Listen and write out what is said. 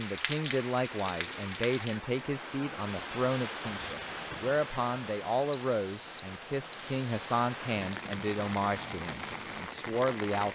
The king did likewise, and bade him take his seat on the throne of kingship. Whereupon they all arose, and kissed King Hassan's hands, and did homage to him, and swore lealty.